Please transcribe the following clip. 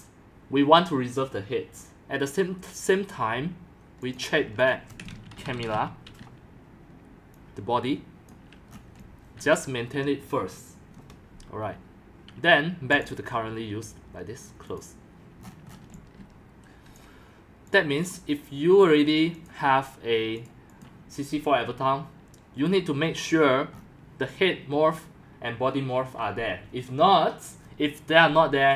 we want to reserve the hits. At the same time, we check back Camilla, the body. Just maintain it first. Alright. Then back to the currently used, like this, close. That means if you already have a CC4 avatar, you need to make sure the head morph and body morph are there. If not, if they are not there,